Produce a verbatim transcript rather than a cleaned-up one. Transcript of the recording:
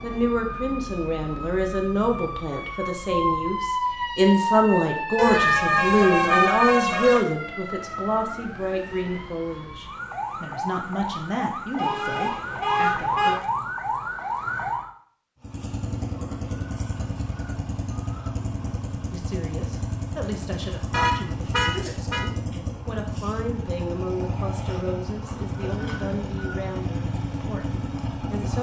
The newer crimson rambler is a noble plant for the same use, in sunlight gorgeous of bloom, and always brilliant with its glossy bright green foliage. There's not much in that, you would say, after her. You serious? At least I should have thought you would have been at school. What a fine thing among the cluster roses is the old Dundee rambler. Important. And so